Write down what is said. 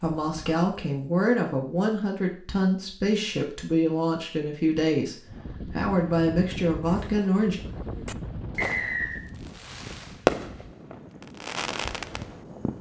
From Moscow came word of a 100-ton spaceship to be launched in a few days, powered by a mixture of vodka and orange.